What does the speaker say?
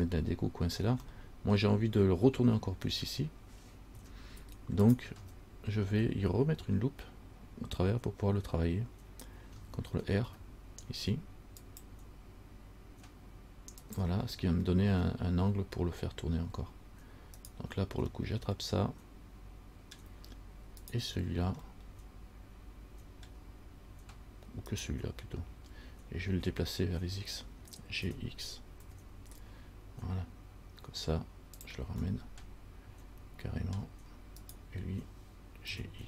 La déco coincée là. Moi j'ai envie de le retourner encore plus ici. Donc je vais y remettre une loupe au travers pour pouvoir le travailler. CTRL R ici. Voilà, ce qui va me donner un angle pour le faire tourner encore. Donc là pour le coup j'attrape ça. Et celui-là. Ou que celui-là plutôt. Et je vais le déplacer vers les X. GX. Voilà. Comme ça, je le ramène carrément. Et lui, GY.